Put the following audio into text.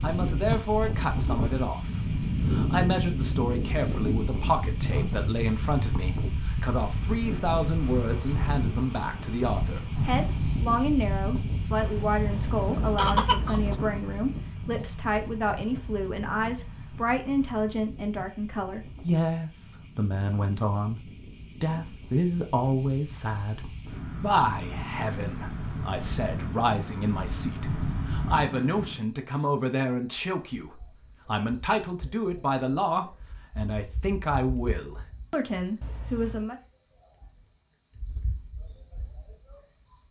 I must therefore cut some of it off. I measured the story carefully with the pocket tape that lay in front of me, cut off 3,000 words and handed them back to the author. Head, long and narrow, slightly wider in skull, allowing for plenty of brain room, lips tight without any flew, and eyes bright and intelligent and dark in color. Yes, the man went on, death is always sad. By heaven, I said, rising in my seat. I've a notion to come over there and choke you. I'm entitled to do it by the law, and I think I will. Fullerton, who was a much...